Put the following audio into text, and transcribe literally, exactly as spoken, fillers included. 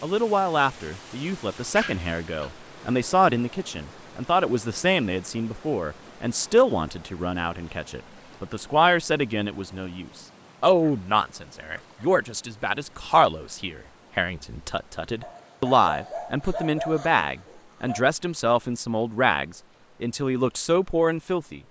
A little while after, the youth let the second hare go, and they saw it in the kitchen, and thought it was the same they had seen before, and still wanted to run out and catch it. But the Squire said again it was no use. "Oh, nonsense, Eric! You're just as bad as Carlos here," Harrington tut-tutted. Alive, and put them into a bag, and dressed himself in some old rags, until he looked so poor and filthy